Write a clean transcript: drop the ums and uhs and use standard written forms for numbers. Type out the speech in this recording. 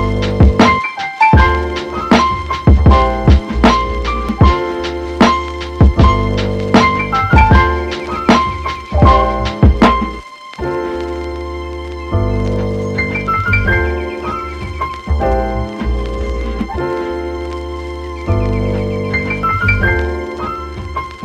(no speech)